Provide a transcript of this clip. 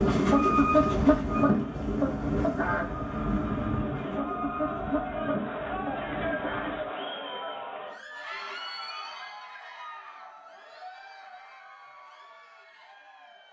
(no speech)